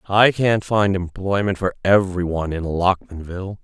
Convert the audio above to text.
I can't find employment for everyone in Lockmanville.